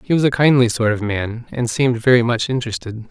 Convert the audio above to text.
He was a kindly sort of man, and seemed very much interested.